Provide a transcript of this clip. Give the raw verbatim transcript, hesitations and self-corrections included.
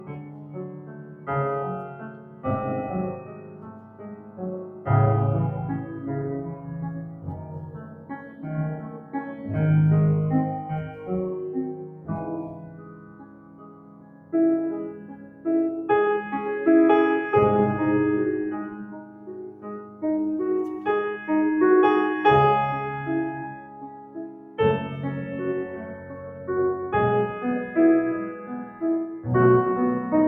(no speech)